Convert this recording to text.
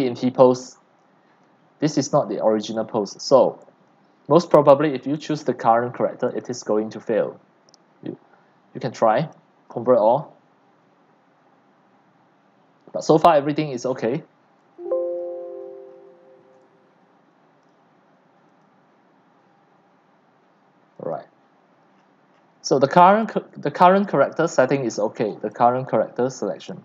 PNP post. This is not the original post. So most probably if you choose the current character, it is going to fail. You can try, convert all. But so far everything is okay. Alright. So the current character setting is okay. The current character selection.